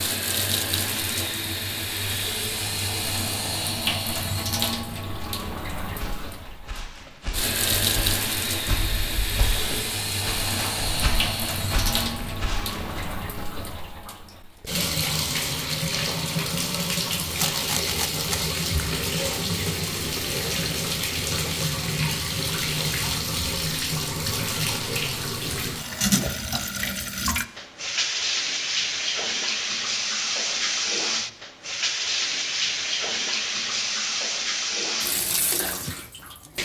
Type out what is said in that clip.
(no speech)